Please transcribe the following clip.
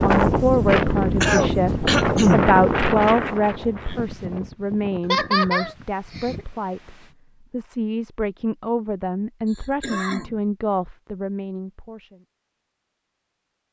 On the forward part of the ship about 12 wretched persons remained in most desperate plight, the seas breaking over them and threatening to engulf the remaining portion.